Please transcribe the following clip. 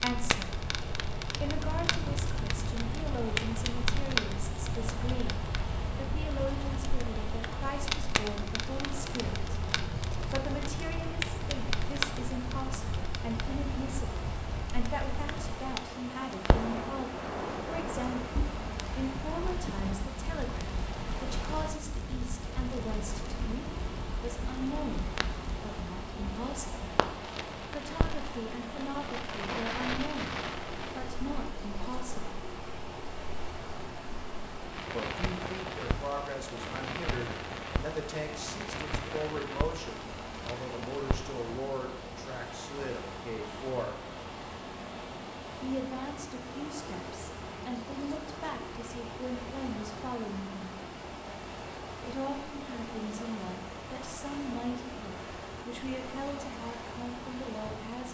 Answer. In regard to this question, theologians and materialists disagree. The theologians believe that Christ was born of the Holy Spirit, but the materialists think this is impossible and inadmissible, and that without doubt he had it from the Father. For example, in former times the telegraph, which causes the East and the West to meet, was unknown, but not impossible. Photography and phonography were unknown, but not impossible. But do you think their progress was unhindered and that the tank ceased its forward motion, although the motor still roared and the track slid on the paved floor? He advanced a few steps and then looked back to see if Gwynplaine was following him. It often happens in life that some mighty hope, which we have held to have come from the Lord, has